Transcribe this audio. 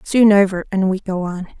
Soon over, and we go on.